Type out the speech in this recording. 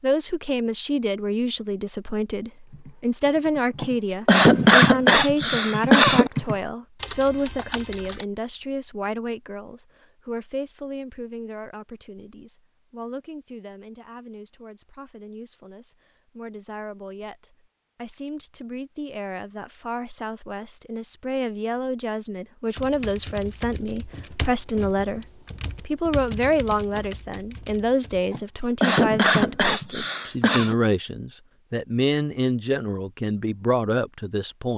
Those who came as she did were usually disappointed. Instead of an Arcadia, they found a place of matter-of-fact toil, filled with a company of industrious, wide-awake girls who were faithfully improving their opportunities, while looking through them into avenues towards profit and usefulness more desirable yet. I seemed to breathe the air of that far southwest in a spray of yellow jasmine which one of those friends sent me, pressed in a letter. People wrote very long letters then, in those days of 25-cent postage. Generations, that men in general can be brought up to this point.